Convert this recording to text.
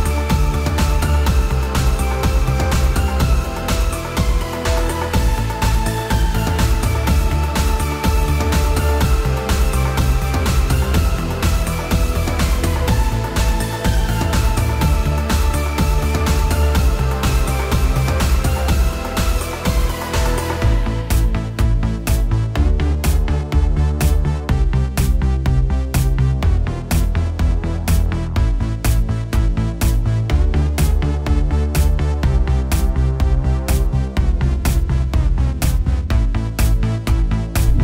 (no speech)